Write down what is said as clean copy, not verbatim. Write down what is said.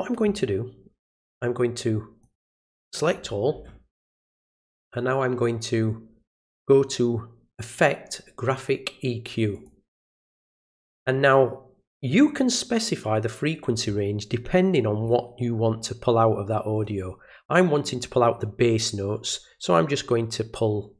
what I'm going to do, I'm going to select all, and now I'm going to go to Effect, Graphic EQ. And now you can specify the frequency range depending on what you want to pull out of that audio. I'm wanting to pull out the bass notes, so I'm just going to pull